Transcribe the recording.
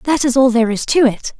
That is all there is to it.